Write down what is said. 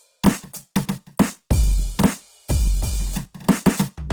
(no speech)